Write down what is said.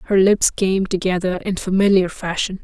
Her lips came together in familiar fashion.